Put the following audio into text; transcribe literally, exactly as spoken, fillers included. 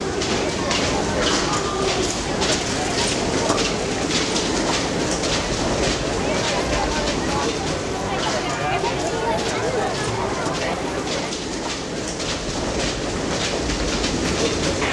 (no speech)